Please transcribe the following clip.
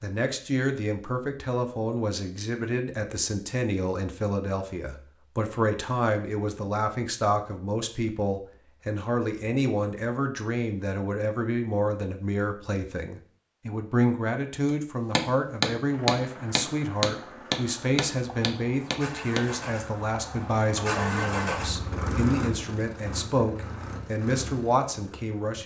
The next year the imperfect telephone was exhibited at the Centennial in Philadelphia, but for a time it was the laughingstock of most people, and hardly any one ever dreamed that it would ever be more than a mere plaything. It would bring gratitude from the heart of every wife and sweetheart whose face has been bathed with tears as the last goodbyes were on their lips, in the instrument, and spoke, and Mr. Watson came rushing